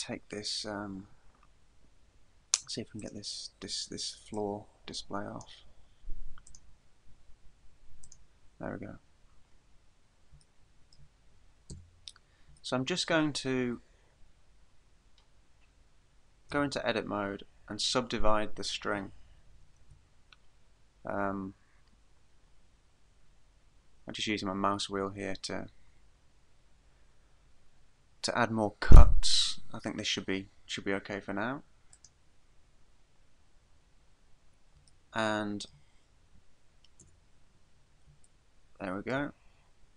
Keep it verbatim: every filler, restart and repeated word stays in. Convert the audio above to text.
take this, um, see if we can get this this this floor display off. There we go. So I'm just going to go into edit mode and subdivide the string. Um, I'm just using my mouse wheel here to to add more cuts. I think this should be should be okay for now. And there we go.